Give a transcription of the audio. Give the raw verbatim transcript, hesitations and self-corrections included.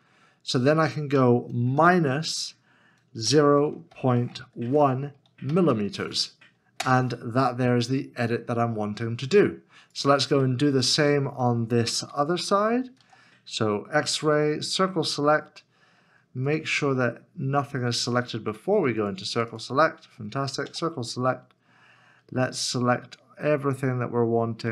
So then I can go minus zero point one millimeters. And that there is the edit that I'm wanting to do. So let's go and do the same on this other side. So X-ray, circle select, make sure that nothing is selected before we go into circle select. Fantastic, circle select. Let's select everything that we're wanting.